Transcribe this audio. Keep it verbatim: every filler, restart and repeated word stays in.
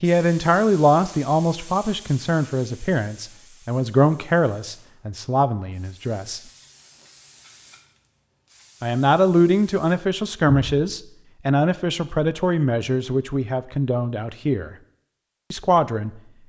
He had entirely lost the almost foppish concern for his appearance, and was grown careless and slovenly in his dress. I am not alluding to unofficial skirmishes and unofficial predatory measures which we have condoned out here. The squadron,